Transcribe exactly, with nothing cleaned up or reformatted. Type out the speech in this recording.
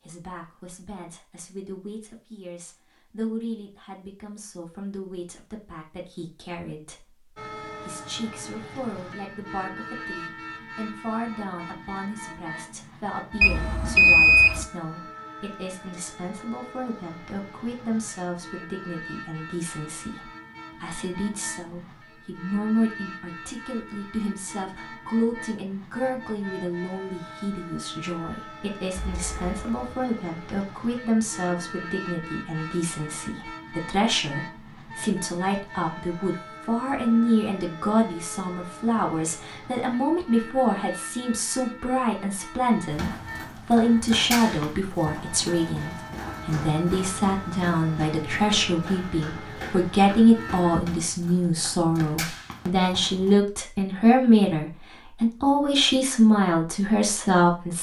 His back was bent as with the weight of years, though really it had become so from the weight of the pack that he carried. His cheeks were furrowed like the bark of a tree, and far down upon his breast fell a beard as white as snow. It is indispensable for them to acquit themselves with dignity and decency. As he did so, he murmured inarticulately to himself, gloating and gurgling with a lonely, hideous joy. It is indispensable for them to acquit themselves with dignity and decency. The treasure seemed to light up the wood far and near, and the gaudy summer flowers that a moment before had seemed so bright and splendid fell into shadow before its radiance. And then they sat down by the treasure weeping, forgetting it all in this new sorrow. Then she looked in her mirror, and always she smiled to herself and